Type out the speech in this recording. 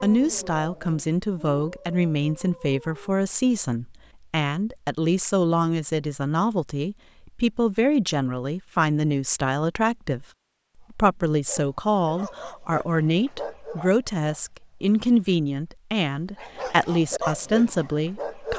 A new style comes into vogue and remains in favor for a season, and, at least so long as it is a novelty, people very generally find the new style attractive. Properly so called, are ornate, grotesque, inconvenient, and, at least ostensibly,